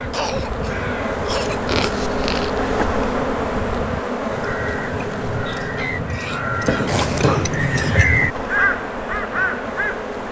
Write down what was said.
(no speech)